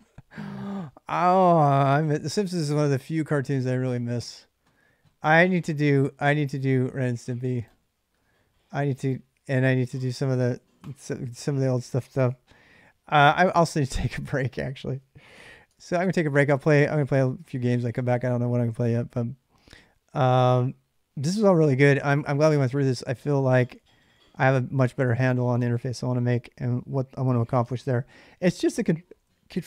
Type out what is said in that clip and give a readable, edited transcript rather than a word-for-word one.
The Simpsons is one of the few cartoons I really miss. I need to do Ren and Stimpy. I need to do some of the old stuff. I also need to take a break actually. So I'm gonna take a break. I'm gonna play a few games. I come back. I don't know what I'm gonna play yet, but this is all really good. I'm glad we went through this. I feel like I have a much better handle on the interface I want to make and what I want to accomplish there. It's just a